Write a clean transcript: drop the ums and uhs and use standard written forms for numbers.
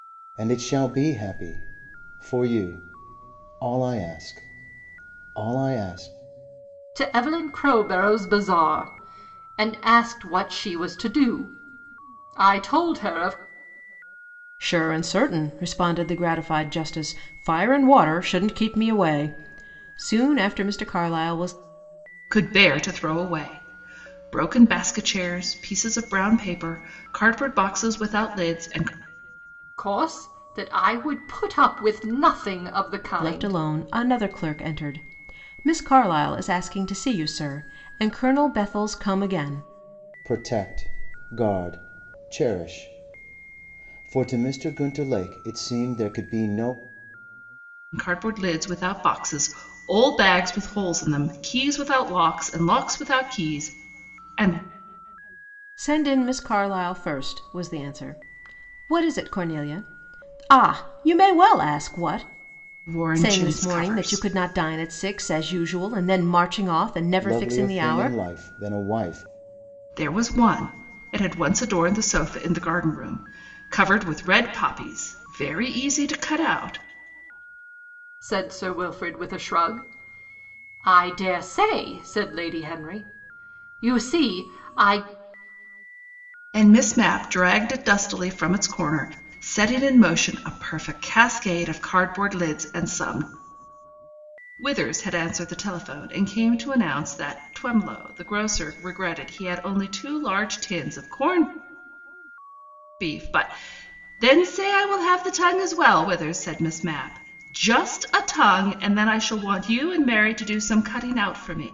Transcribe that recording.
And it shall be happy for you. All I ask. All I ask. To Evelyn Crowborough's bazaar, and asked what she was to do. I told her of... Sure and certain, responded the gratified Justice. Fire and water shouldn't keep me away. Soon after Mr. Carlyle could bear to throw away. Broken basket chairs, pieces of brown paper, cardboard boxes without lids, and... Course that I would put up with nothing of the kind. Left alone, another clerk entered. Miss Carlyle is asking to see you, sir, and Colonel Bethel's come again. Protect, guard, cherish. For to Mr. Gunter Lake it seemed there could be no... Cardboard lids without boxes, old bags with holes in them, keys without locks, and locks without keys, and... Send in Miss Carlyle first, was the answer. What is it, Cornelia? Ah, you may well ask what. Saying this morning that you could not dine at 6 as usual, and then marching off and never fixing the hour. In life than a wife. There was one. It had once adorned the sofa in the garden room, covered with red poppies, very easy to cut out, said Sir Wilfrid with a shrug. I dare say, said Lady Henry. You see, And Miss Mapp dragged it dustily from its corner, setting in motion a perfect cascade of cardboard lids and some. Withers had answered the telephone and came to announce that Twemlow, the grocer, regretted he had only 2 large tins of corned beef, but then say I will have the tongue as well, Withers, said Miss Mapp. Just a tongue, and then I shall want you and Mary to do some cutting out for me.